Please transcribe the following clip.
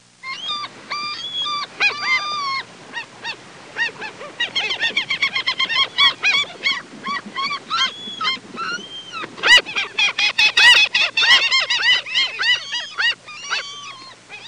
(no speech)